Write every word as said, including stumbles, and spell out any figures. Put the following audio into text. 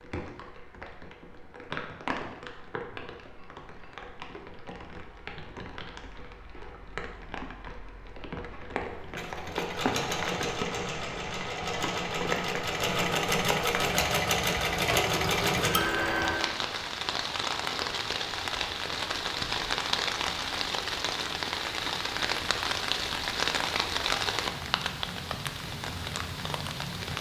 (no speech)